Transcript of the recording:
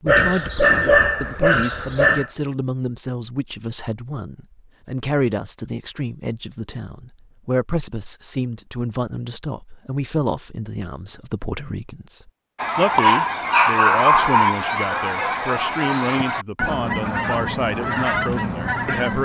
We tried to play, but the police had not yet settled among themselves which of us had won, and carried us to the extreme edge of the town, where a precipice seemed to invite them to stop, and we fell off into the arms of the Puerto Ricans. Luckily, they were all swimming once you got there, for a stream running into the pond on the far side, it was not frozen there, would have